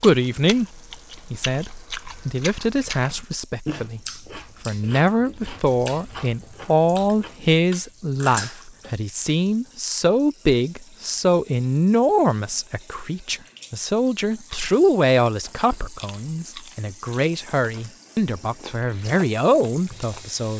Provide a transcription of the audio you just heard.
"Good evening," he said, and he lifted his hat respectfully, for never before in all his life had he seen so big, so enormous a creature. The soldier threw away all his copper coins in a great hurry. "Tinder box for her very own," thought the soldier.